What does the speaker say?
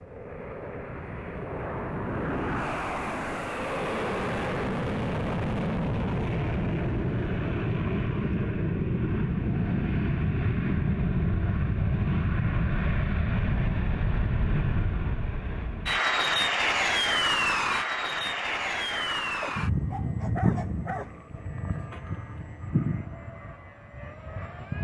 (no speech)